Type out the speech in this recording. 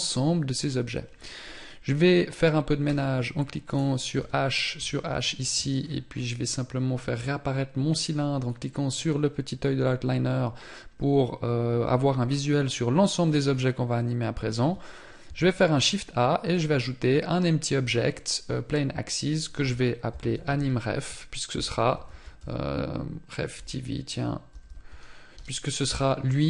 l'ensemble de ces objets. Je vais faire un peu de ménage en cliquant sur H ici, et puis je vais simplement faire réapparaître mon cylindre en cliquant sur le petit œil de l'outliner pour avoir un visuel sur l'ensemble des objets qu'on va animer à présent. Je vais faire un Shift A et je vais ajouter un empty object plane axis que je vais appeler animeref, puisque ce sera ref TV, tiens, puisque ce sera lui